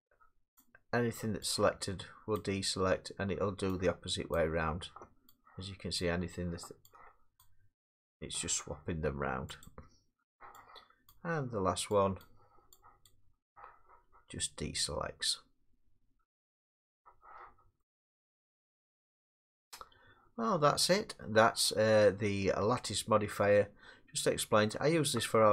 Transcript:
anything that's selected will deselect, and it'll do the opposite way around. As you can see, anything that it's just swapping them round. And the last one just deselects. Well, that's it. That's the lattice modifier. Just explained. I use this for